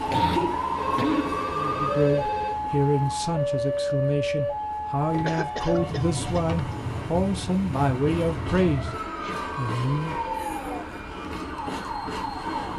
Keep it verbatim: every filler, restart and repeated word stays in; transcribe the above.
Hearing Sancho's exclamation, "How you have caught this one," also by way of praise. Mm-hmm.